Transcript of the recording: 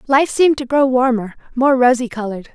Life seemed to grow warmer, more rosy-colored.